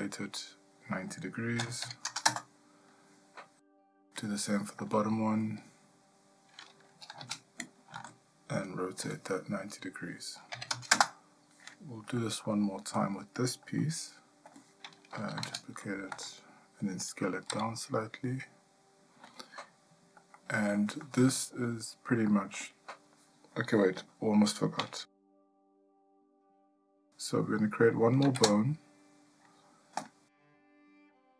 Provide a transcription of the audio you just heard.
90 degrees. Do the same for the bottom one and rotate that 90 degrees. We'll do this one more time with this piece. Duplicate it and then scale it down slightly. And this is pretty much, okay, wait, almost forgot. So we're going to create one more bone.